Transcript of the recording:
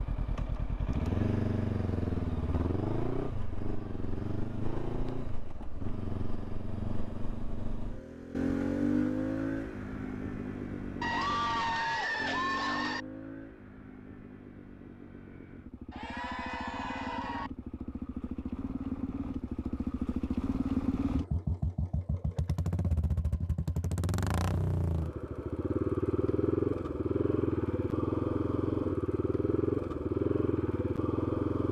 (no speech)